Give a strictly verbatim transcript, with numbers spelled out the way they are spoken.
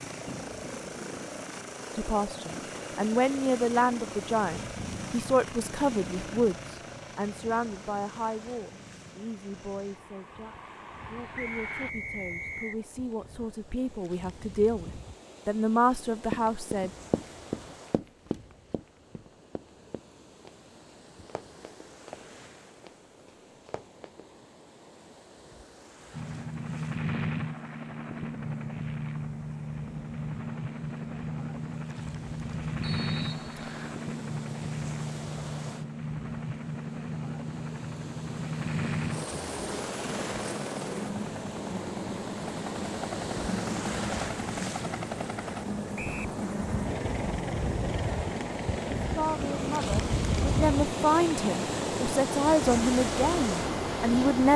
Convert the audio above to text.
to pasture, and when near the land of the giant, he saw it was covered with woods, and surrounded by a high wall. "Easy, boys," said Jack. "Walk on your tippy toes, till we see what sort of people we have to deal with." Then the master of the house said, "Father and Mother would never find him or set eyes on him again, and he would never